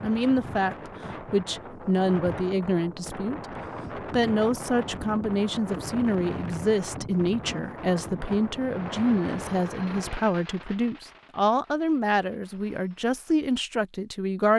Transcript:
I mean the fact, which none but the ignorant dispute, that no such combinations of scenery exist in nature as the painter of genius has in his power to produce. All other matters we are justly instructed to regard